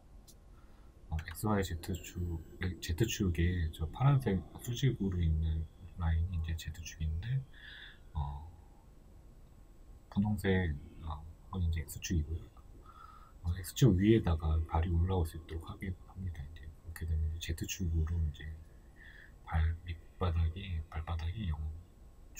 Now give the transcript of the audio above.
XY Z축에 저 파란색 수직으로 있는 라인이 이제 Z축인데, 분홍색 그건 이제 X축이고요. X축 위에다가 발이 올라올 수 있도록 하게 합니다. 이제 그렇게 되면 Z축으로 이제 발바닥이 0